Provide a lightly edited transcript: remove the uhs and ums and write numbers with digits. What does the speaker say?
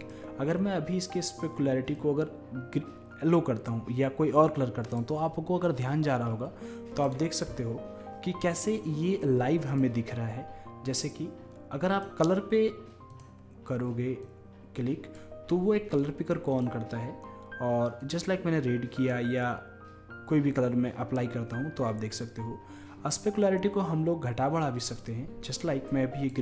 अगर मैं अभी इसके स्पेकुलरिटी को अगर येलो करता हूँ या कोई और कलर करता हूँ तो आपको अगर ध्यान जा रहा होगा तो आप देख सकते हो कि कैसे ये लाइव हमें दिख रहा है। जैसे कि अगर आप कलर पे करोगे क्लिक तो वो एक कलर पिकर को ऑन करता है, और जस्ट लाइक मैंने रेड किया या कोई भी कलर में अप्लाई करता हूँ तो आप देख सकते हो स्पेकुलरिटी को हम लोग घटा बढ़ा भी सकते हैं। जस्ट लाइक मैं अभी